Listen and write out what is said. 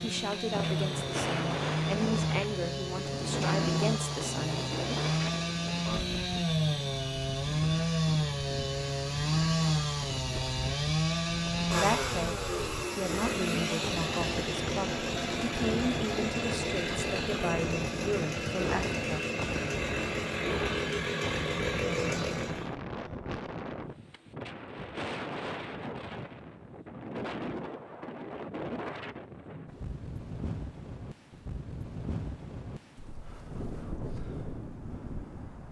He shouted out against the sun, and in his anger he wanted to strive against the sun. That day, he had not been able to knock off with his club. He came even to the straits that divided Europe from Africa.